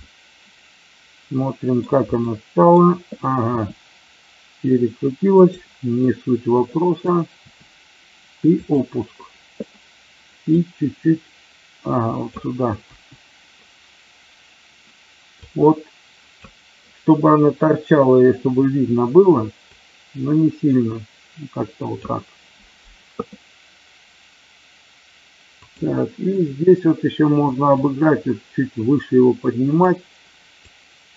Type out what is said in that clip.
Смотрим, как она стала. Ага. Перекрутилась. Не суть вопроса. И опуск. И чуть-чуть. Ага, вот сюда. Вот. Чтобы она торчала и чтобы видно было. Но не сильно. Как-то вот так. Так, и здесь вот еще можно обыграть, вот чуть выше его поднимать.